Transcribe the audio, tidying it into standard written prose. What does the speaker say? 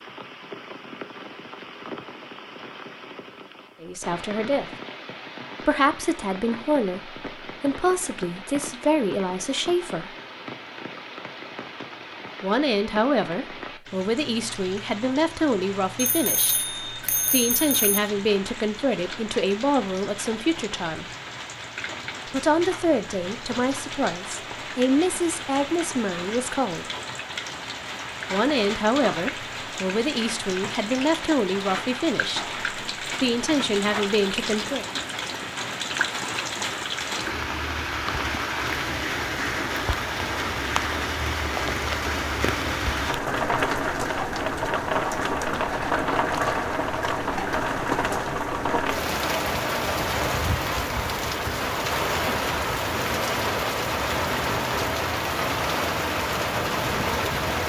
After her death. Perhaps it had been Horner, and possibly this very Eliza Schaefer. One end, however, over the east wing, had been left only roughly finished, the intention having been to convert it into a ballroom at some future time. But on the third day, to my surprise, a Mrs. Agnes Murray was called. One end, however, over the east wing, had been left only roughly finished, the intention having been to convert.